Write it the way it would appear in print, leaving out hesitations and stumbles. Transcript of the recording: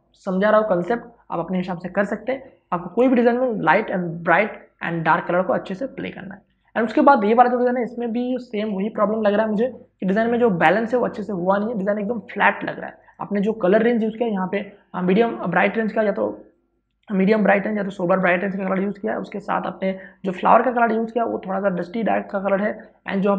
समझा रहा हूँ कंसेप्ट, आप अपने हिसाब से कर सकते हैं। आपको कोई भी डिज़ाइन में light and bright and dark colour को अच्छे से प्ले करना है। एंड उसके बाद ये वाला जो डिज़ाइन है इसमें भी सेम वही प्रॉब्लम लग रहा है मुझे कि डिज़ाइन में जो बैलेंस है वो अच्छे से हुआ नहीं है, डिज़ाइन एकदम फ्लैट लग रहा है। आपने जो कलर रेंज यूज़ किया यहाँ पे मीडियम ब्राइट रेंज का या तो मीडियम ब्राइट रेंज या तो सोबर ब्राइट रेंज का कलर यूज़ किया है, उसके साथ आपने जो फ्लावर का कलर यूज़ किया वो थोड़ा सा डस्टी डार्क का कलर है। एंड जो